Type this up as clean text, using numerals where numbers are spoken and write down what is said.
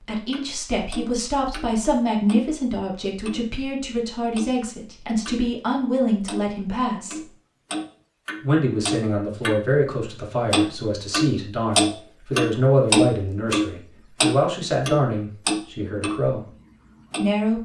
At each step he was stopped by some magnificent object which appeared to retard his exit, and to be unwilling to let him pass. Wendy was sitting on the floor very close to the fire so as to see to darn, for there was no other light in the nursery, and while she sat darning, she heard a crow. Narrow